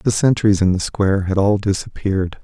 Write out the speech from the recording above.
The sentries in the square had all disappeared.